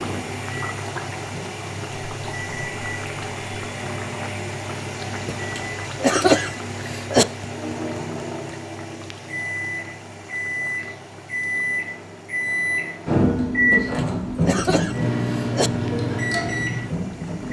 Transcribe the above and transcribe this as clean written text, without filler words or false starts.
(no speech)